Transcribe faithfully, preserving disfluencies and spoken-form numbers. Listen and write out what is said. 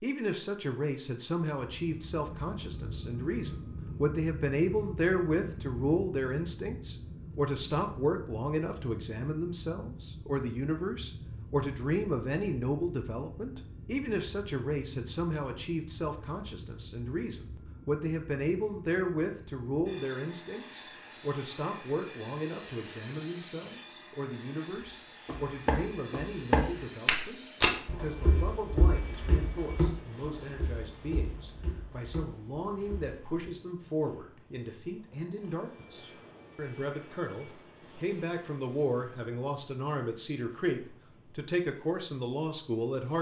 Even if such a race had somehow achieved self-consciousness and reason, would they have been able therewith to rule their instincts, or to stop work long enough to examine themselves, or the universe, or to dream of any noble development? Even if such a race had somehow achieved self-consciousness and reason, would they have been able therewith to rule their instincts, or to stop work long enough to examine themselves, or the universe, or to dream of any noble development? Because the love of life is reinforced in most energized beings by some longing that pushes them forward in defeat and in darkness. And Brevet Colonel came back from the war, having lost an arm at Cedar Creek, to take a course in the law school at Harvard.